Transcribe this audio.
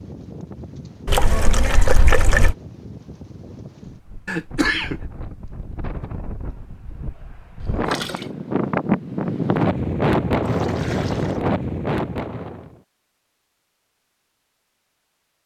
(no speech)